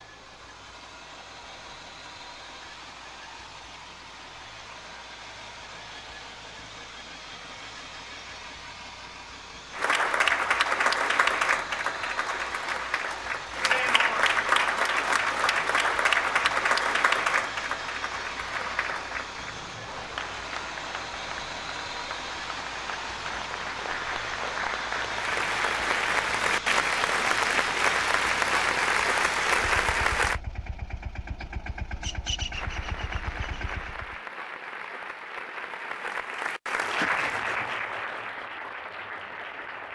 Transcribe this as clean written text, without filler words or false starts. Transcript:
(no speech)